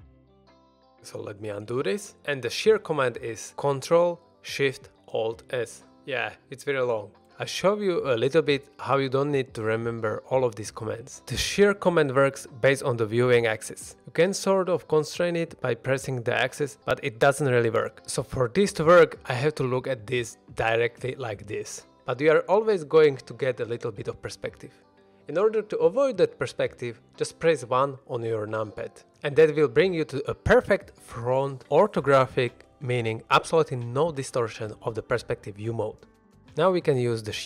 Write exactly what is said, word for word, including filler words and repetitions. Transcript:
So let me undo this, and the share command is Control Shift Alt S. Yeah, it's very long. I'll show you a little bit how you don't need to remember all of these commands. The share command works based on the viewing axis. You can sort of constrain it by pressing the axis, but it doesn't really work. So for this to work, I have to look at this directly like this. But you are always going to get a little bit of perspective. In order to avoid that perspective, just press one on your numpad. And that will bring you to a perfect front orthographic, meaning absolutely no distortion of the perspective view mode. Now we can use the